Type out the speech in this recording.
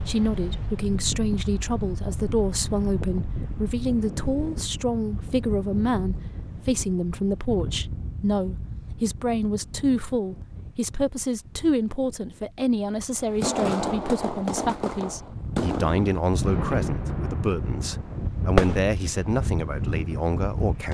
She nodded, looking strangely troubled as the door swung open, revealing the tall, strong figure of a man facing them from the porch. No, his brain was too full, his purposes too important for any unnecessary strain to be put upon his faculties. He dined in Onslow Crescent with the Burtons, and when there he said nothing about Lady Ongar or Count